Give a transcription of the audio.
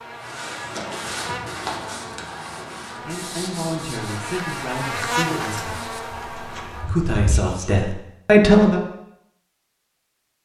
Involuntarily sinking down to single instant. Put thyself dead. I tell them